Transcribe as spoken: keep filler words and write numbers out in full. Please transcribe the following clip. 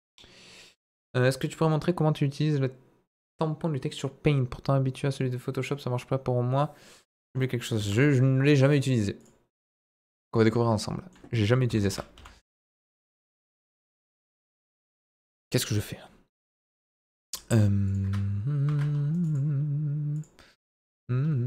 Euh, Est-ce que tu pourrais montrer comment tu utilises le tampon du texte sur Paint? Pourtant habitué à celui de Photoshop, ça marche pas pour moi. J'ai oublié quelque chose. Je, je ne l'ai jamais utilisé. On va découvrir ensemble. J'ai jamais utilisé ça. Qu'est-ce que je fais? euh...